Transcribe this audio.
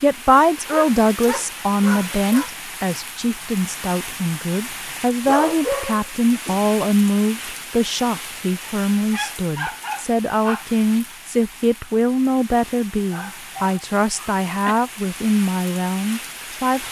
Yet bides Earl Douglas on the bent, as chieftain stout and good, as valiant captain all unmoved, the shock he firmly stood. Said our king, "Sith it will no better be, I trust I have within my realm 500